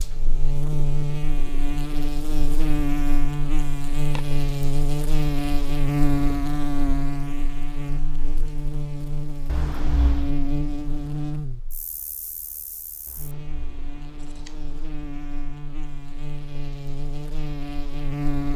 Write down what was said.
(no speech)